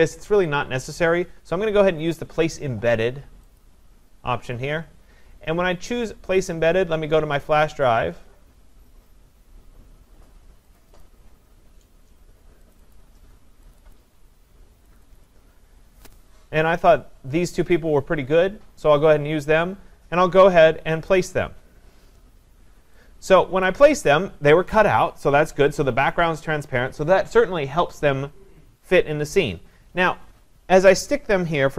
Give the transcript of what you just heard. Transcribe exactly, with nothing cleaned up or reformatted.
It's really not necessary, so I'm going to go ahead and use the Place Embedded option here. And when I choose Place Embedded, let me go to my flash drive. And I thought these two people were pretty good, so I'll go ahead and use them, and I'll go ahead and place them. So when I place them, they were cut out, so that's good. So the background's transparent, so that certainly helps them fit in the scene. Now, as I stick them here, for